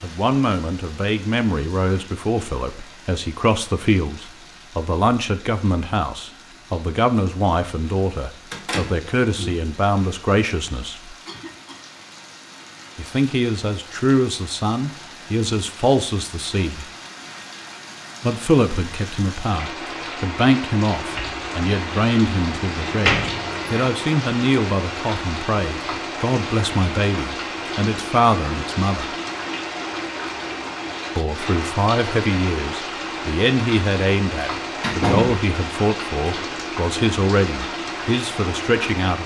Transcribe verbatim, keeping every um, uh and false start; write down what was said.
At one moment a vague memory rose before Philip as he crossed the fields, of the lunch at Government House, of the Governor's wife and daughter, of their courtesy and boundless graciousness. You think he is as true as the sun? He is as false as the sea. But Philip had kept him apart, had banked him off, and yet drained him to the dregs. Yet I've seen her kneel by the cot and pray, God bless my baby, and its father and its mother. For through five heavy years, the end he had aimed at, the goal he had fought for, was his already, his for the stretching out